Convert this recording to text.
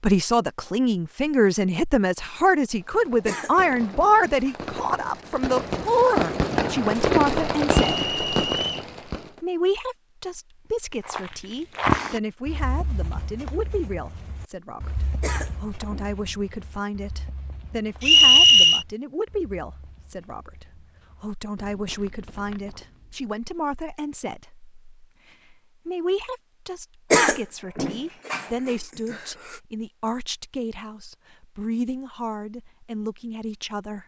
but he saw the clinging fingers and hit them as hard as he could with an iron bar that he caught up from the floor. She went to Martha and said, "May we have just biscuits for tea?" "Then if we had the mutton it would be real," said Robert. "Oh, don't I wish we could find it." "Then if we had the mutton it would be real," said Robert. "Oh, don't I wish we could find it." She went to Martha and said, "May we have just biscuits for tea?" Then they stood in the arched gatehouse, breathing hard and looking at each other.